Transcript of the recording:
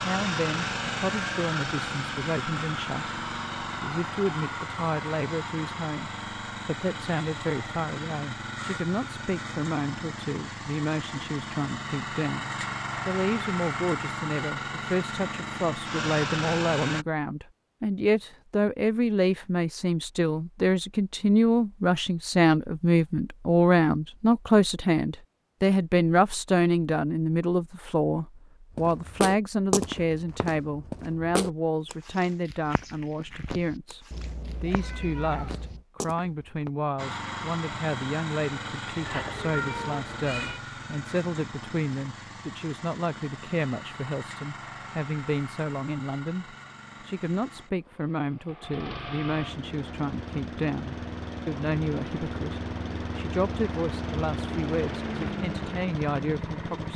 Now and then, a cottage door in the distance was opened and shut, as if to admit the tired labourer to his home, but that sounded very far away. She could not speak for a moment or two, the emotion she was trying to keep down. The leaves were more gorgeous than ever. The first touch of frost would lay them all low on the ground. And yet, though every leaf may seem still, there is a continual rushing sound of movement all round, not close at hand. There had been rough stoning done in the middle of the floor, while the flags under the chairs and table and round the walls retained their dark, unwashed appearance. These two last, crying between whiles, wondered how the young lady could keep up so this last day, and settled it between them that she was not likely to care much for Helston, having been so long in London. She could not speak for a moment or two, the emotion she was trying to keep down. She had known you a hypocrite. She dropped her voice at the last few words, as if entertaining the idea of hypocrisy